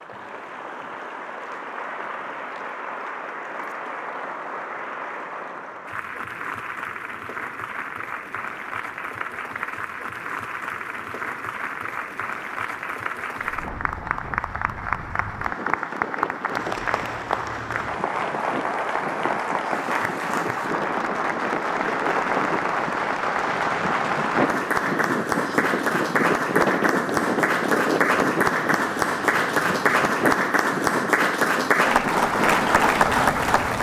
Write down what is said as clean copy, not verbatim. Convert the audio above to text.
(no speech)